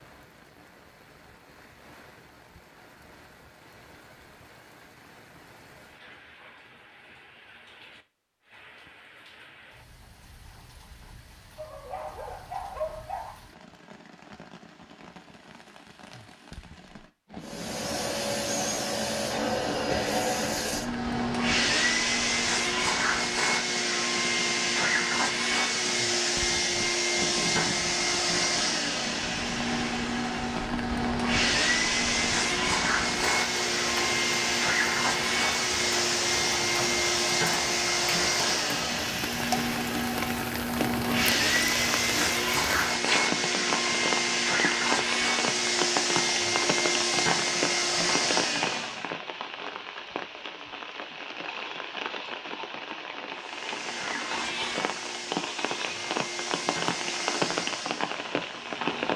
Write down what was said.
(no speech)